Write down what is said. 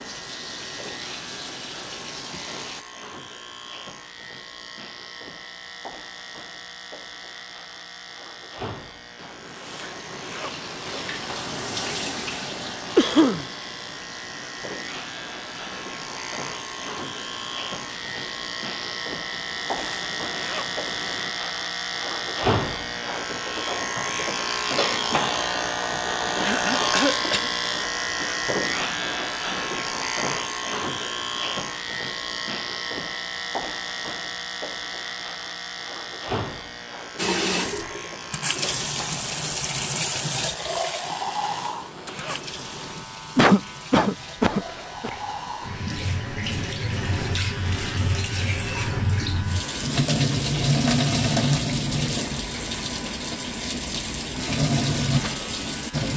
(no speech)